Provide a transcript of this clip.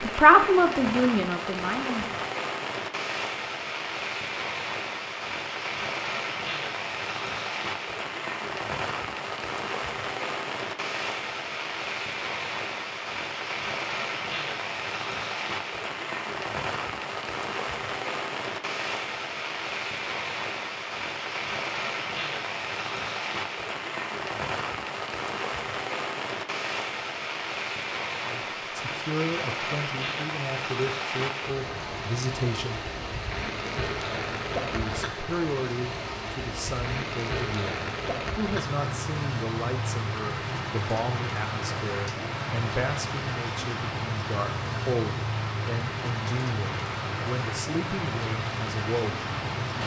The problem of the union of the mind. Secure of plenty even after their fearful visitation. The superiority to the sun, quoth again, who has not seen the lights of her, the balmy atmosphere, and basking nature become dark, cold, and ungenial, when the sleeping wind has awoke?